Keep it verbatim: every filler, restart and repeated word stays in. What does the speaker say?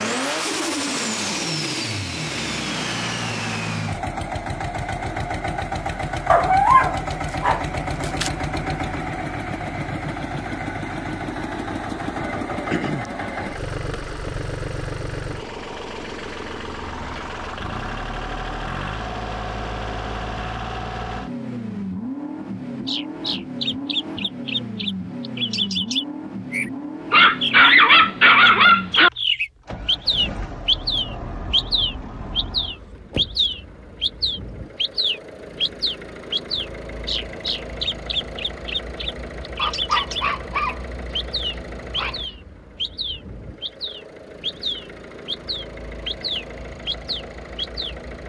(no speech)